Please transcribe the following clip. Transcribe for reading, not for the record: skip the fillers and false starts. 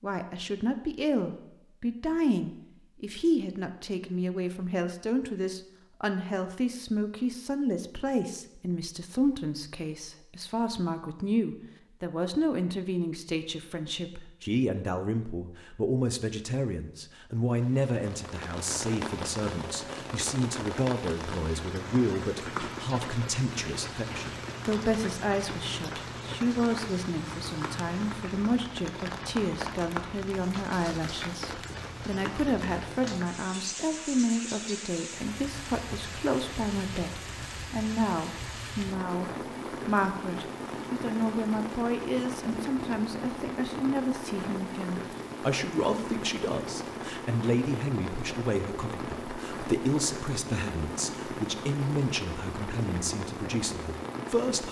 Why, I should not be ill, be dying, if he had not taken me away from Helstone to this unhealthy, smoky, sunless place. In Mr. Thornton's case, as far as Margaret knew, there was no intervening stage of friendship. She and Dalrymple were almost vegetarians, and why never entered the house save for the servants, who seemed to regard their employers with a real but half-contemptuous affection. Though Bess's eyes were shut, she was listening for some time, for the moisture of tears gathered heavy on her eyelashes. Then I could have had Fred in my arms every minute of the day, and his cot was close by my bed. And now, Margaret, I don't know where my boy is, and sometimes I think I shall never see him again. I should rather think she does. And Lady Henry pushed away her coffee cup, the ill-suppressed vehemence which any mention of her companion seemed to produce in her. First,